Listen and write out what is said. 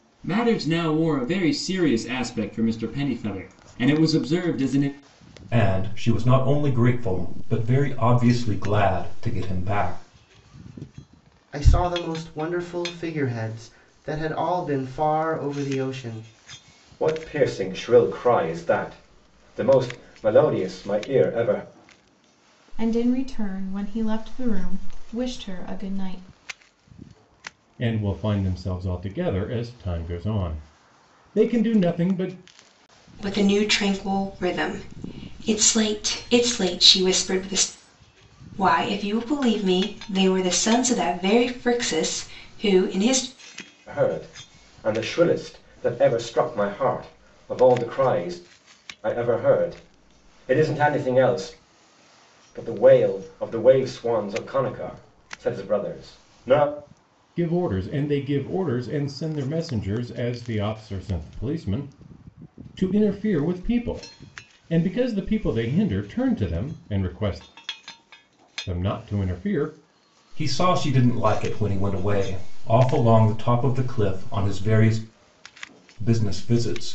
Matters now wore a very serious aspect for Mr. Pennifeather, and it was observed as an... And she was not only grateful, but very obviously glad to get him back. I saw the most wonderful figureheads that had all been far over the ocean. What piercing, shrill cry is that? The most melodious my ear ever. And in return, when he left the room, wished her a good night. And will find themselves all together as time goes on. They can do nothing but... With a new tranquil rhythm. It's late, she whispered with Why, if you will believe me, they were the sons of that very Phrixus, who, in his... heard, and the shrillest that ever struck my heart, of all the cries I ever heard. It isn't anything else but the wail of the wave-swans of Connachar, said his brothers. No. Give orders, and they give orders and send their messengers, as the officer sent the policeman, to interfere with people. And because the people they hinder turn to them and request them not to interfere, he saw she didn't like it when he went away, off along the top of the cliff on his various business visits.